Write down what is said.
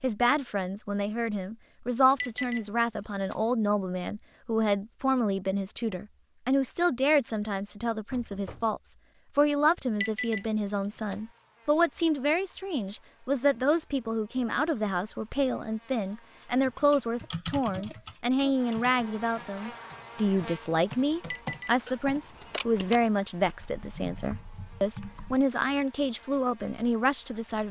His bad friends, when they heard him, resolved to turn his wrath upon an old nobleman who had formerly been his tutor, and who still dared sometimes to tell the Prince of his faults, for he loved him as if he had been his own son. But what seemed very strange was that those people who came out of the house were pale and thin, and their clothes were torn and hanging in rags about them. "Do you dislike me?" asked the Prince, who was very much vexed at this answer. When his iron cage flew open, and he rushed to the side of